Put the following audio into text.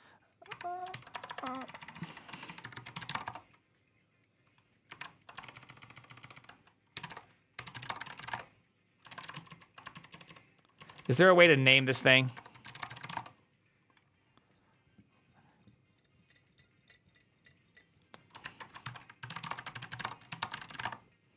Is there a way to name this thing?